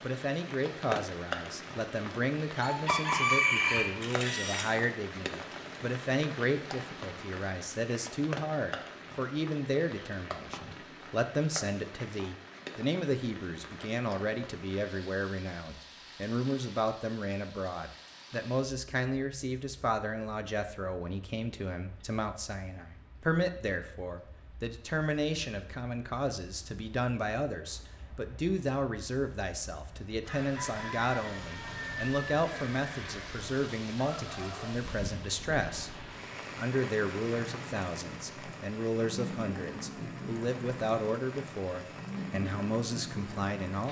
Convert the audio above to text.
But if any great cause arise, let them bring the cognizance of it before the rulers of a higher dignity. But if any great difficulty arise that is too hard for even their determination, let them send it to thee. The name of the Hebrews began already to be everywhere renowned, and rumors about them ran abroad, that Moses kindly received his father-in-law Jethro when he came to him to Mount Sinai. Permit, therefore, the determination of common causes to be done by others, but do thou reserve thyself to the attendance on God only, and look out for methods of preserving the multitude from their present distress, under their rulers of thousands and rulers of hundreds, who lived without order before, and now Moses complied in all